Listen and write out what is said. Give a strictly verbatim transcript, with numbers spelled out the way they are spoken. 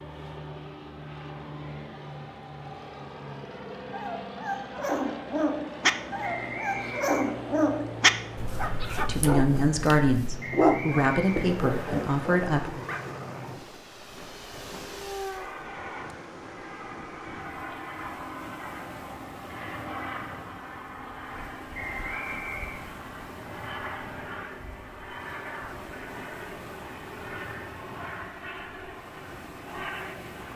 To the young man's guardians, who wrap it in paper and offer it up.